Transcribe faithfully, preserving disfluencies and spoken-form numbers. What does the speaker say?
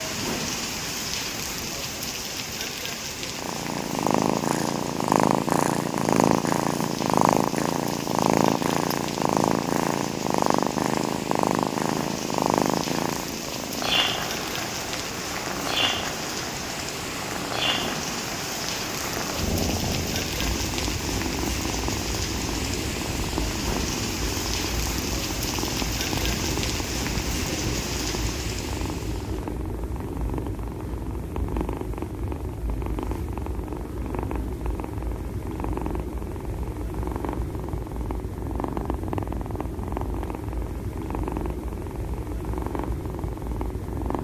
(no speech)